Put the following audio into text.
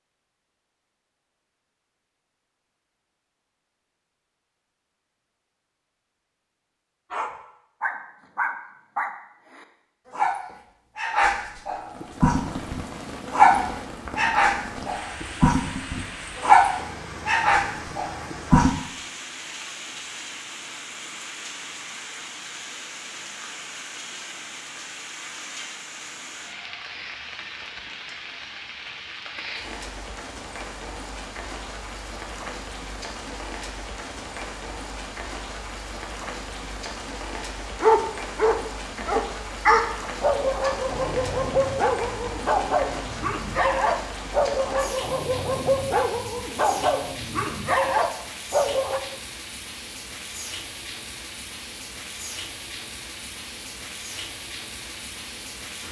(no speech)